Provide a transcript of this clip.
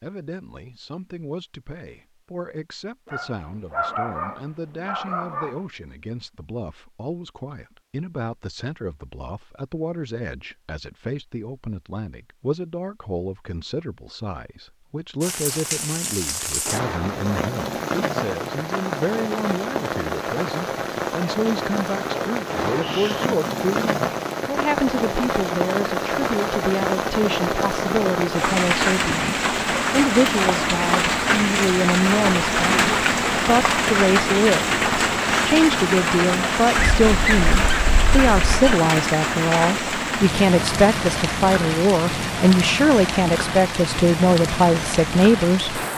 Evidently something was to pay, for except the sound of the storm and the dashing of the ocean against the bluff, all was quiet. In about the center of the bluff, at the water's edge, as it faced the open Atlantic, was a dark hole of considerable size, which looked as if it might lead to a cavern in the hill. It says he's in a very long latitude at present, and so he's come back straight for his short period. What happened to the people there is a tribute to the adaptation possibilities of Homo sapiens. Individuals died, usually in enormous quantities, but the race lived. Changed a good deal, but still human. We are civilized after all. You can't expect us to fight a war, and you surely can't expect us to ignore the plight of sick neighbors.